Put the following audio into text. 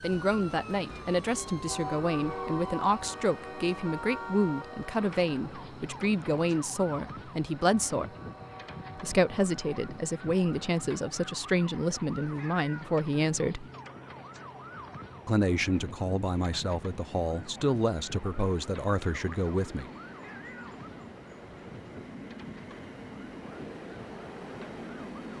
then groaned that night, and addressed him to Sir Gawain, and with an ox stroke gave him a great wound and cut a vein, which grieved Gawain sore, and he bled sore. The scout hesitated, as if weighing the chances of such a strange enlistment in his mind before he answered, "Inclination to call by myself at the hall, still less to propose that Arthur should go with me."